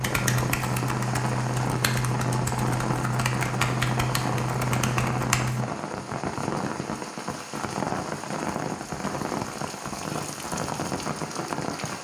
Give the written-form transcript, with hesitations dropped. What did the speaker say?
(no speech)